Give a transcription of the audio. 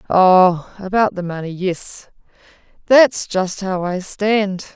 Oh, about the money, yes. That's just how I stand.